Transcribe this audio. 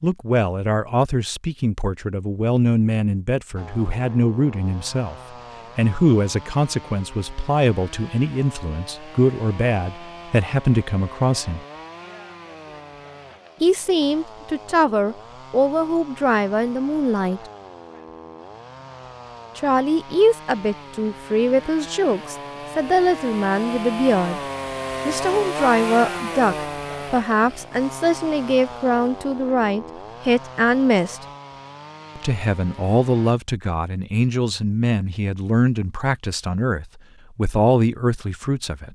Look well at our author's speaking portrait of a well-known man in Bedford who had no root in himself, and who, as a consequence, was pliable to any influence, good or bad, that happened to come across him. He seemed to tower over Hope Driver in the moonlight. "Charlie is a bit too free with his jokes," said the little man with the beard. Mr. Hope Driver ducked, perhaps, and certainly gave ground to the right, hit and missed. To heaven all the love to God and angels and men he had learned and practiced on earth, with all the earthly fruits of it.